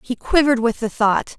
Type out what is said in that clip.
He quivered with the thought.